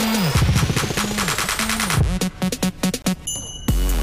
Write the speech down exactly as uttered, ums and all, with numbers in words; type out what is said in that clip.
(no speech)